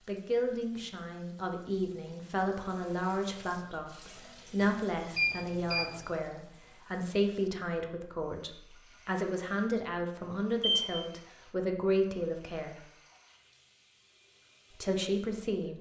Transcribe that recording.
The gilding shine of evening fell upon a large flat box, not less than a yard square, and safely tied with cord, as it was handed out from under the tilt with a great deal of care, till she perceived